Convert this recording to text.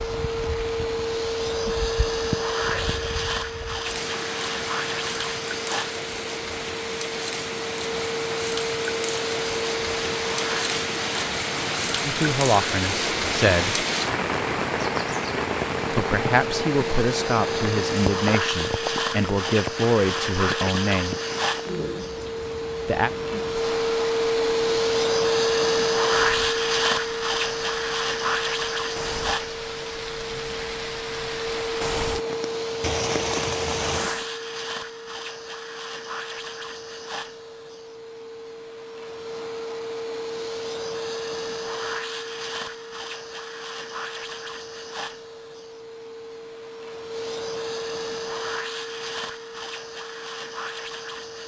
to Holofernes, said, "For perhaps he will put a stop to his indignation, and will give glory to his own name."